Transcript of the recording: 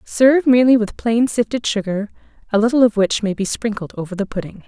Serve merely with plain sifted sugar, a little of which may be sprinkled over the pudding.